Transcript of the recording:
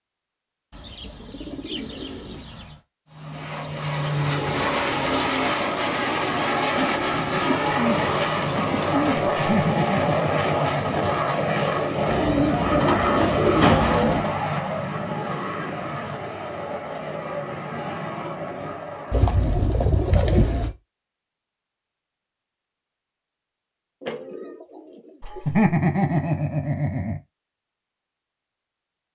(no speech)